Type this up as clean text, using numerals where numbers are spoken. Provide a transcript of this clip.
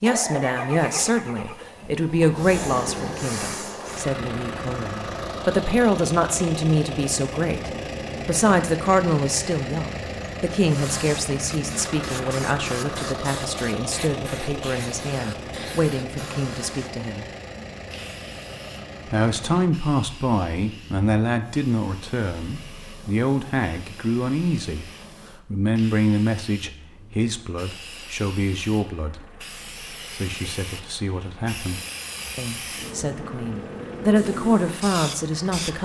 Yes, madame, yes, certainly. It would be a great loss for the kingdom, said Louis Cohen. But the peril does not seem to me to be so great. Besides, the cardinal is still young. The king had scarcely ceased speaking when an usher lifted the tapestry and stood with a paper in his hand, waiting for the king to speak to him. Now as time passed by, and their lad did not return, the old hag grew uneasy, remembering the message, "His blood shall be as your blood." So she set off to see what had happened. Said the queen, that at the court of France it is not the